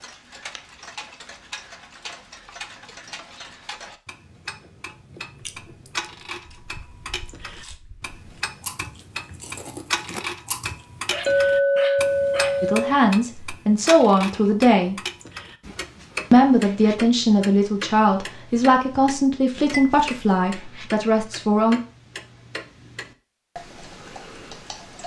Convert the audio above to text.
Little hands, and so on through the day. Remember that the attention of a little child is like a constantly flitting butterfly that rests for